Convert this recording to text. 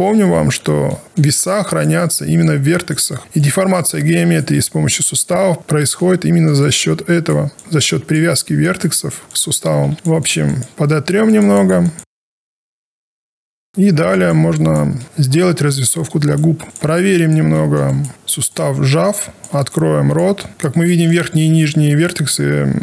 Помню вам, что веса хранятся именно в вертексах. И деформация геометрии с помощью суставов происходит именно за счет этого, за счет привязки вертексов к суставам. В общем, подотрем немного. И далее можно сделать разрисовку для губ. Проверим немного сустав жав, откроем рот. Как мы видим, верхние и нижние вертексы